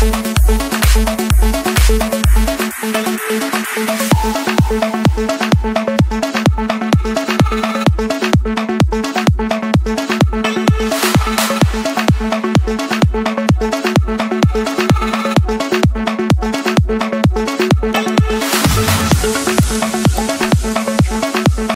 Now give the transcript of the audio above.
(no speech)